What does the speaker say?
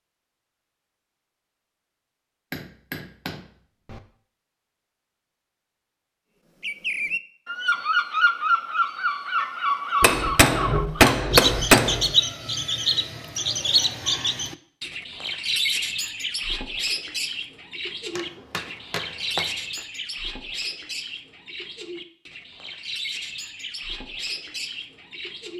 (no speech)